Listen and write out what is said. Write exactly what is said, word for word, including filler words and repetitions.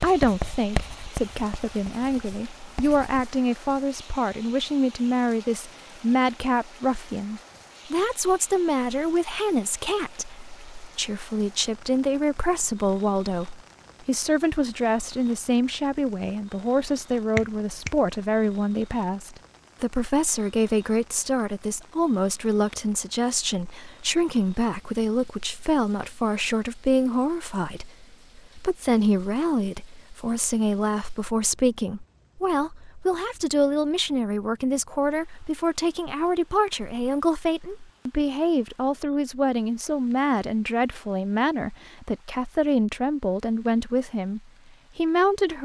"I don't think," said Catherine angrily, "you are acting a father's part in wishing me to marry this madcap ruffian." "That's what's the matter with Hannah's cat," cheerfully chipped in the irrepressible Waldo. His servant was dressed in the same shabby way, and the horses they rode were the sport of every one they passed. The professor gave a great start at this almost reluctant suggestion, shrinking back with a look which fell not far short of being horrified. But then he rallied, forcing a laugh before speaking. "Well, we'll have to do a little missionary work in this quarter before taking our departure, eh, Uncle Phaeton?" He behaved all through his wedding in so mad and dreadful a manner that Catherine trembled and went with him. He mounted